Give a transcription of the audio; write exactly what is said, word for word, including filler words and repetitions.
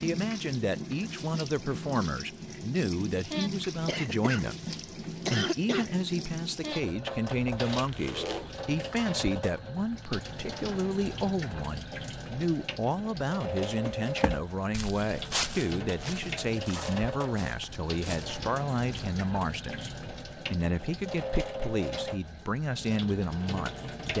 He imagined that each one of the performers knew that he was about to join them. And even as he passed the cage containing the monkeys, he fancied that one particularly old one knew all about his intention of running away, too, that he should say he'd never rest till he had Starlight and the Marstons, and that if he could get picked police he'd bring us in within a month.